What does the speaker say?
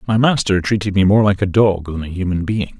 My master treated me more like a dog than a human being.